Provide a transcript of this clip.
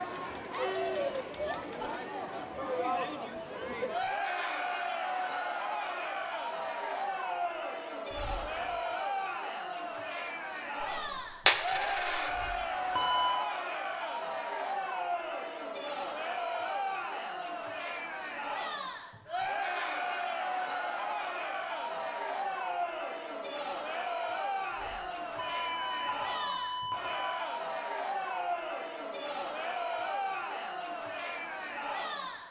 (no speech)